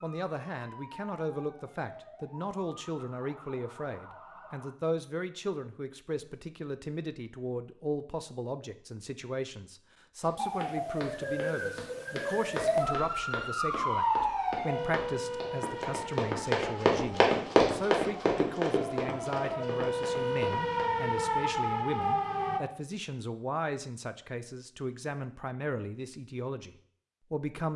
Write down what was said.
On the other hand, we cannot overlook the fact that not all children are equally afraid, and that those very children who express particular timidity toward all possible objects and situations subsequently prove to be nervous. The cautious interruption of the sexual act, when practiced as the customary sexual regime, so frequently causes the anxiety neurosis in men, and especially in women, that physicians are wise in such cases to examine primarily this etiology, or become